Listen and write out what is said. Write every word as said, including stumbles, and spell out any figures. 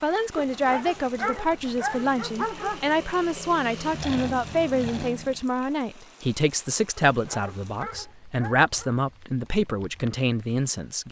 Farlen's going to drive Vic over to the Partridges for luncheon, and I promised Swan I'd talk to him about favors and things for tomorrow night. He takes the six tablets out of the box and wraps them up in the paper which contained the incense,